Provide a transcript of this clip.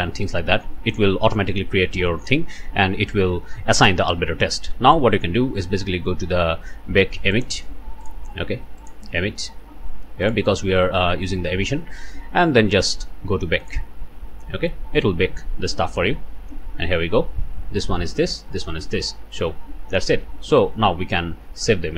and things like that, it will automatically create your thing and it will assign the Albedo test. Now what you can do is basically go to the bake emit, okay, emit here, because we are using the emission, and then just go to bake. Okay, it will bake the stuff for you, and here we go. This one is this one is this, so that's it. So now we can save the image.